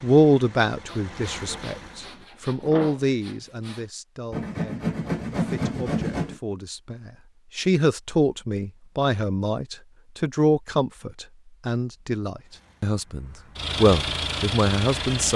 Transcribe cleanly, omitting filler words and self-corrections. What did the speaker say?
walled about with disrespect. From all these and this dull air, a fit object for despair. She hath taught me, by her might, to draw comfort and delight. My husband. Well, if my husband's